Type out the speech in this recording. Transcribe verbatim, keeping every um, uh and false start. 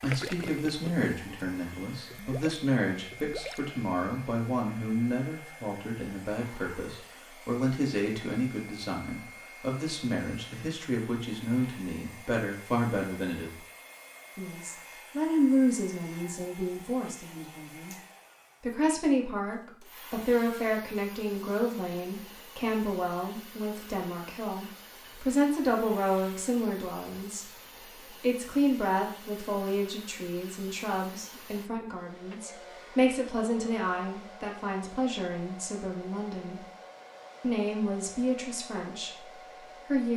I speak of this marriage, returned Nicholas, of this marriage fixed for tomorrow by one who never faltered in a bad purpose, or lent his aid to any good design, of this marriage, the history of which is known to me, better, far better than it is. Yes, let him lose his money instead of being forced to hand over. The Crespany Park, a thoroughfare connecting Grove Lane, Camberwell, with Denmark Hill, presents a double row of similar dwellings. Its clean breadth, with foliage of trees and shrubs and front gardens, makes it pleasant to the eye that finds pleasure in suburban London. Her name was Beatrice French. Her years